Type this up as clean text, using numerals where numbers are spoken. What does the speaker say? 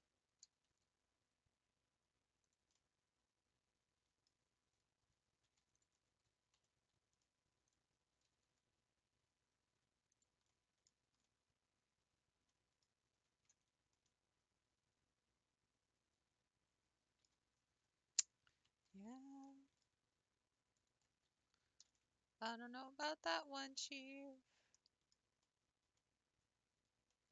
Yeah. I don't know about that one, Chief.